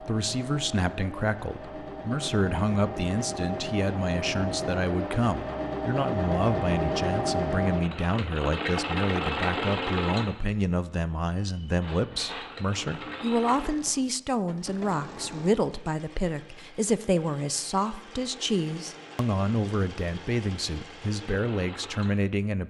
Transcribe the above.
The receiver snapped and crackled. Mercer had hung up the instant he had my assurance that I would come. You're not in love by any chance and bringing me down here like this merely to back up your own opinion of them eyes and them lips, Mercer? You will often see stones and rocks riddled by the Piddock as if they were as soft as cheese. Hung on over a damp bathing suit, his bare legs terminating in a